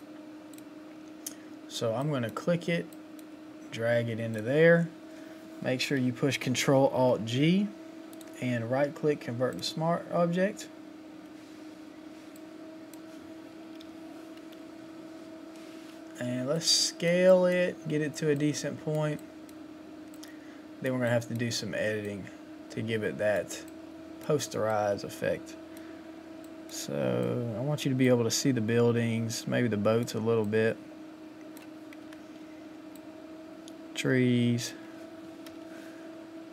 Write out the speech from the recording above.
So I'm going to click it, drag it into there. Make sure you push Control-Alt-G and right-click Convert to Smart Object. And let's scale it, get it to a decent point. Then we're going to have to do some editing to give it that posterize effect. So I want you to be able to see the buildings, maybe the boats a little bit. Trees.